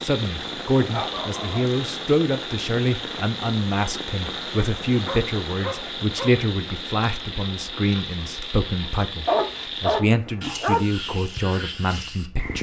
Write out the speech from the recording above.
Suddenly, Gordon, as the hero, strode up to Shirley and unmasked him with a few bitter words which later would be flashed upon the screen in spoken title, as we entered the studio courtyard of Manton Pictures.